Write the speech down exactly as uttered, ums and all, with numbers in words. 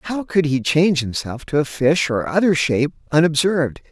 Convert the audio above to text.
How could he change himself to a fish or other shape unobserved?